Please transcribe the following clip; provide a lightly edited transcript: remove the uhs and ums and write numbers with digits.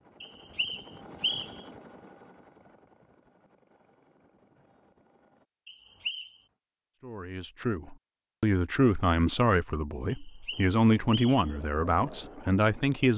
Story is true. To tell you the truth, I am sorry for the boy. He is only 21 or thereabouts, and I think he is